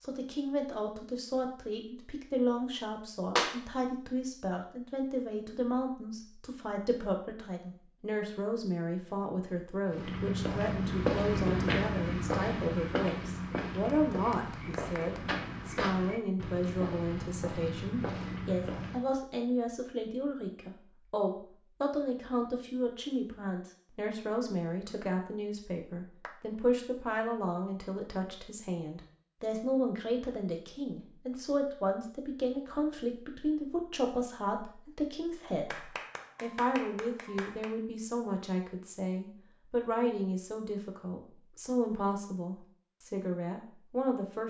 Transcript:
So the King went out to the sword tree and picked a long sharp sword and tied it to his belt and went away to the mountains to fight the Purple Dragon. Nurse Rosemary fought with her throat, which threatened to close altogether and stifle her voice. "What a lot," he said, smiling in pleasurable anticipation. "Yes, I was envious of Lady Ulrica. Oh, not on account of you or Jimmy Brand." Nurse Rosemary took out the newspaper, then pushed the pile along until it touched his hand. "There is no one greater than the King," and so at once there began a conflict between the woodchopper's heart and the King's head. "If I were with you, there would be so much I could say, but writing is so difficult, so impossible." Cigarette, one of the first